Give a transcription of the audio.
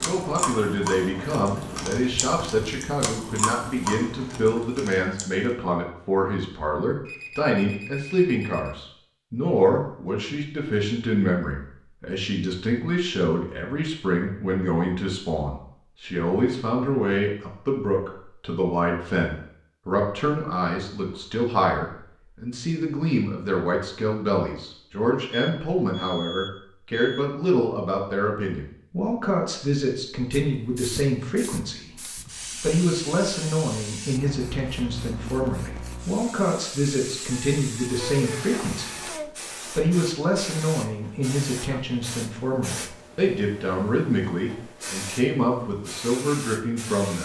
So popular did they become that his shops at Chicago could not begin to fill the demands made upon it for his parlor, dining, and sleeping cars. Nor was she deficient in memory, as she distinctly showed every spring when going to spawn. She always found her way up the brook to the wide fen. Her upturned eyes looked still higher, and see the gleam of their white-scaled bellies. George M. Pullman, however, cared but little about their opinion. Walcott's visits continued with the same frequency, but he was less annoying in his attentions than formerly. Walcott's visits continued with the same frequency, but he was less annoying in his attentions than formerly. They dipped down rhythmically and came up with the silver dripping from them.